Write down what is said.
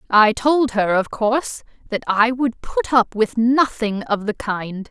I told her, of course, that I would put up with nothing of the kind.